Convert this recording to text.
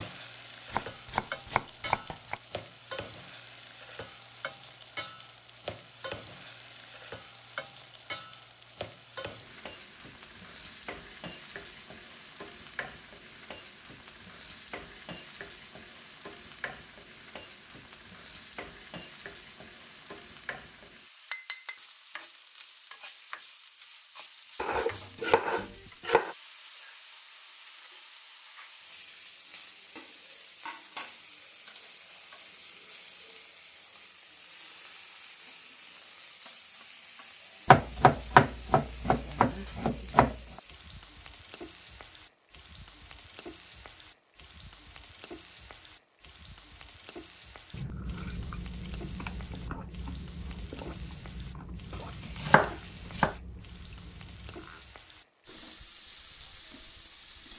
(no speech)